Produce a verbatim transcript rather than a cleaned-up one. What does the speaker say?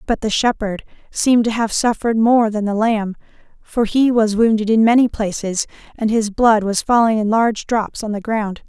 But the shepherd seemed to have suffered more than the lamb, for he was wounded in many places, and his blood was falling in large drops on the ground.